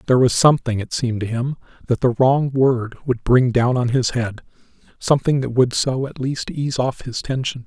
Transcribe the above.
There was something, it seemed to him, that the wrong word would bring down on his head, something that would so at least ease off his tension.